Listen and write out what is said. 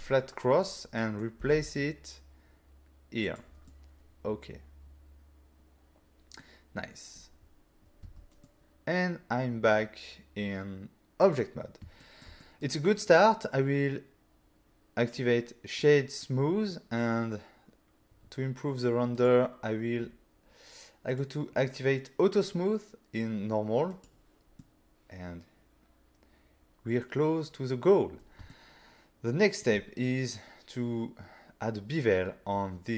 flat cross and replace it here. Okay, nice. And I'm back in object mode. It's a good start. I will activate shade smooth, and to improve the render I go to activate auto smooth in normal, and we are close to the goal. The next step is to add bevel on this